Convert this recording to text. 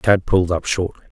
Tad pulled up shortly.